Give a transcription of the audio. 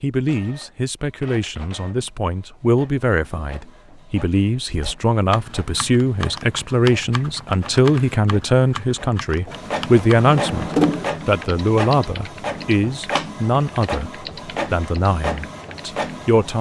He believes his speculations on this point will be verified. He believes he is strong enough to pursue his explorations until he can return to his country with the announcement that the Lualaba is none other than the Nine. Your time.